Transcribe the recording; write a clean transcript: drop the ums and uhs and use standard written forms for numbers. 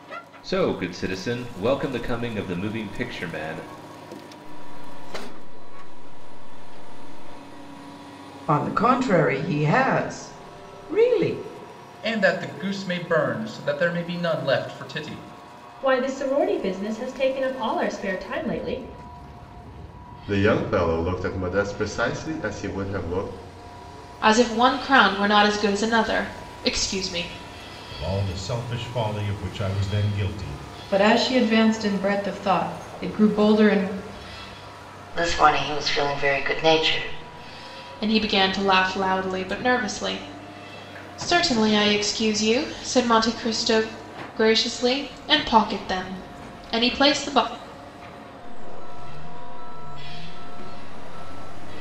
So, good citizen, welcome the coming of the moving picture man. On the contrary, he has. Really? And that the goose may burn, so that there may be none left for Titty. Why, this sorority business has taken up all our spare time lately. The young fellow looked at Modeste precisely as he would have looked. As if one crown were not as good as another. Excuse me. All the selfish folly of which I was then guilty. But as she advanced in breadth of thought, it grew bolder and... This morning he was feeling very good-natured. And he began to laugh loudly but nervously. Certainly I excuse you, said Monte Cristo graciously, and pocket them. And he placed the